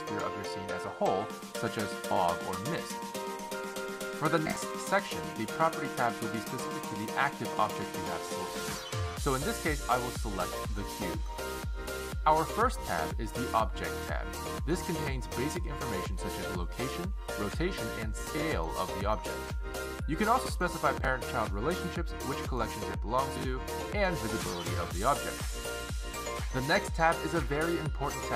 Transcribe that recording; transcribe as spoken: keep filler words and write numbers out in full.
atmosphere of your scene as a whole, such as fog or mist. For the next section, the property tabs will be specific to the active object you have selected. So in this case, I will select the cube. Our first tab is the Object tab. This contains basic information such as location, rotation, and scale of the object. You can also specify parent-child relationships, which collections it belongs to, and visibility of the object. The next tab is a very important tab